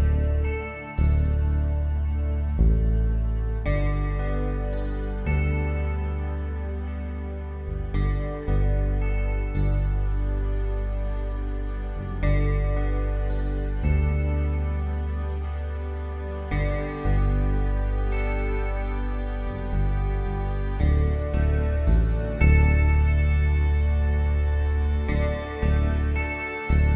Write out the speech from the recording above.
(no speech)